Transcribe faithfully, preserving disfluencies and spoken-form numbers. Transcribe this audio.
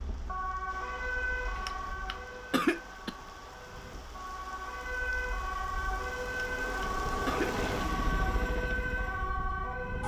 (no speech)